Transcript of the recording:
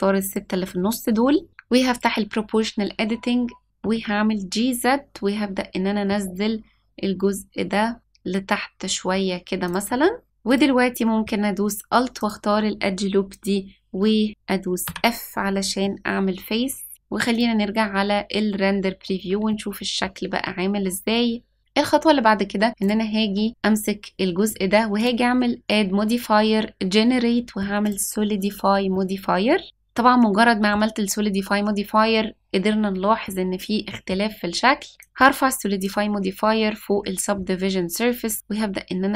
هختار الستة اللي في النص دول وهفتح البروبورشنال اديتنج وهعمل جي زد وهبدأ ان انا انزل الجزء ده لتحت شوية كده مثلا. ودلوقتي ممكن ادوس الت واختار الادج لوب دي وادوس اف علشان اعمل فيس. وخلينا نرجع على الرندر بريفيو ونشوف الشكل بقى عامل ازاي. الخطوة اللي بعد كده ان انا هاجي امسك الجزء ده وهاجي اعمل add modifier generate وهعمل solidify modifier. طبعا مجرد ما عملت السوليديفاي موديفاير قدرنا نلاحظ ان في اختلاف في الشكل. هرفع السوليديفاي موديفاير فوق السب ديفيجن سيرفيس وهبدأ ان انا